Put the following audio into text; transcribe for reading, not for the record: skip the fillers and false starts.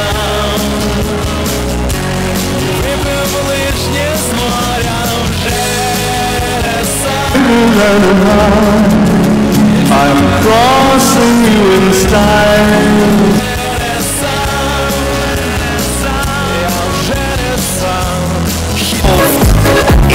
I'm crossing you in style.